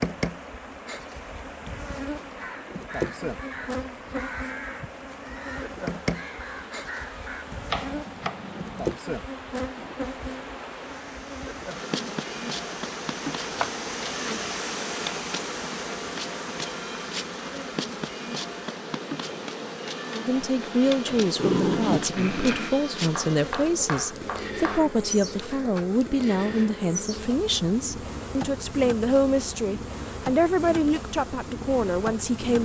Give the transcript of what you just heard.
나이스. 나이스. You can take real trees from the cards and put false ones in their places. The property of the pharaoh would be now in the hands of Phoenicians. And to explain the whole mystery, and everybody looked up at the corner whence he came